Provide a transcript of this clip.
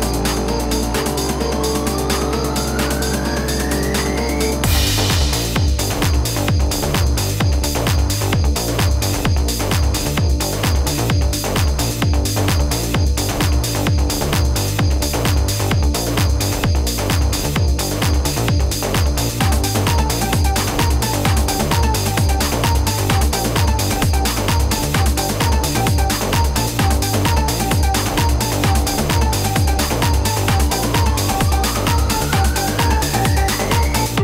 (no speech)